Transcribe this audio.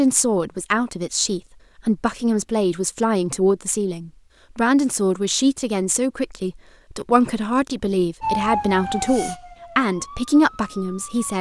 Brandon's sword was out of its sheath, and Buckingham's blade was flying toward the ceiling. Brandon's sword was sheathed again so quickly that one could hardly believe it had been out at all, and, picking up Buckingham's, he said,